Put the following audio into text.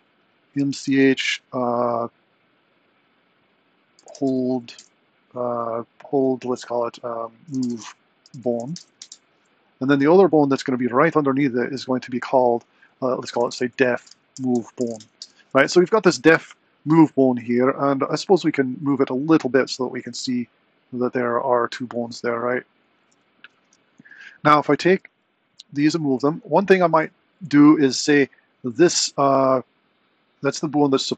mch hold, let's call it move bone. And then the other bone that's going to be right underneath it is going to be called, let's call it, say, def move bone. Right, so we've got this def move bone here, and I suppose we can move it a little bit so that we can see that there are two bones there, right? Now, if I take these and move them, one thing I might do is say this, that's the bone that's